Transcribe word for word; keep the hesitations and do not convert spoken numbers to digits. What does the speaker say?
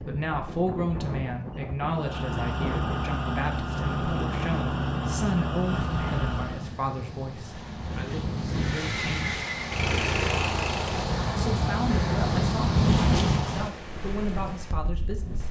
But now, full grown to man, acknowledged as I hear Of John the Baptist in the photo shown, Son o'er from heaven by his Father's voice, I look and see great changes. So found of what? I saw him not his himself, But went about his Father's business.